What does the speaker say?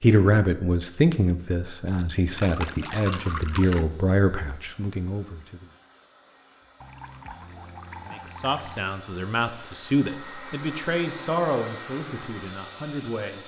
Peter Rabbit was thinking of this as he sat at the edge of the dear old briar patch, looking over to the... Makes soft sounds with her mouth to soothe it. It betrays sorrow and solicitude in 100 ways.